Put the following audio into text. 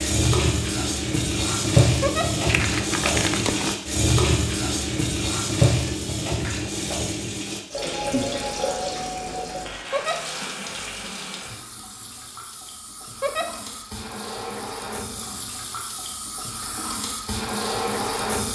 (no speech)